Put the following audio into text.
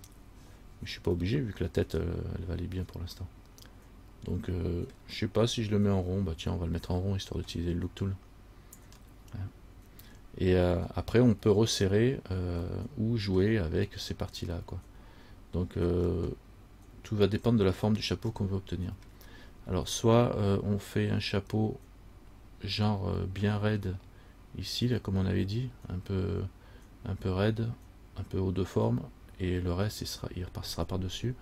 Je suis pas obligé vu que la tête elle va aller bien pour l'instant. Donc je sais pas si je le mets en rond. Bah tiens, on va le mettre en rond histoire d'utiliser le look tool. Voilà. Et après on peut resserrer ou jouer avec ces parties là quoi. Donc tout va dépendre de la forme du chapeau qu'on veut obtenir. Alors soit on fait un chapeau genre bien raide ici là, comme on avait dit, un peu raide, un peu haut de forme, et le reste il repassera par dessus.